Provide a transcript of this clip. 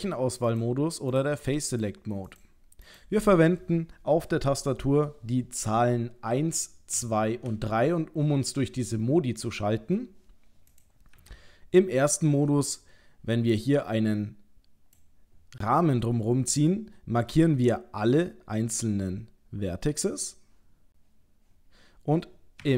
Auswahlmodus oder der Face Select Mode. Wir verwenden auf der Tastatur die Zahlen 1, 2 und 3, und um uns durch diese Modi zu schalten. Im ersten Modus, wenn wir hier einen Rahmen drumherum ziehen, markieren wir alle einzelnen Vertexes, und